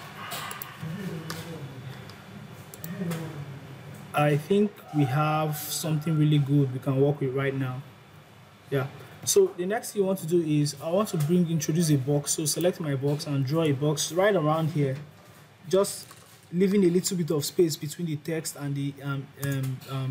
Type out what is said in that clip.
I think we have something really good we can work with right now. Yeah. So the next thing you want to do is I want to introduce a box. So select my box and draw a box right around here, just leaving a little bit of space between the text and the